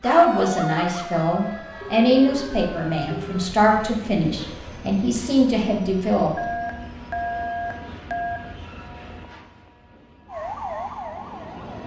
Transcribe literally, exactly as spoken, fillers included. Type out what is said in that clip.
Dowd was a nice fellow and a newspaper man from start to finish, and he seemed to have developed